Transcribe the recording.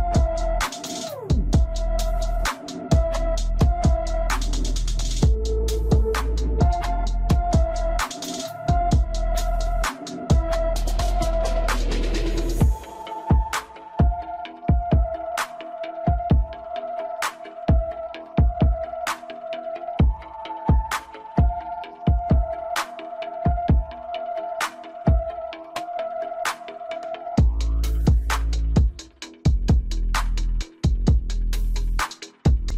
(no speech)